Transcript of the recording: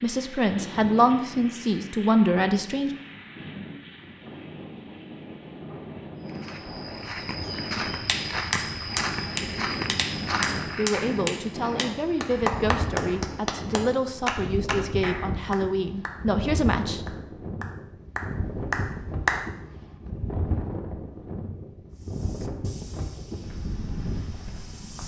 Mrs. Prince had long since ceased to wonder at the strange we were able to tell a very vivid ghost story at the little supper Eustace gave on Halloween. No, here's a match.